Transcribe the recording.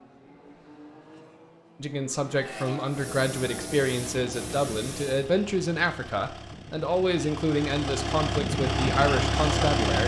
And subject from undergraduate experiences at Dublin to adventures in Africa, and always including endless conflicts with the Irish constabulary,